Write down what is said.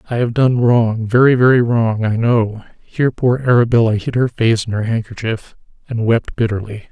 I have done wrong, very, very wrong, I know." Here poor Arabella hid her face in her handkerchief, and wept bitterly.